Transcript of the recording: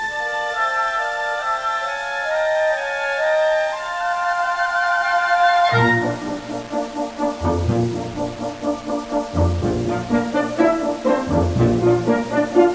(no speech)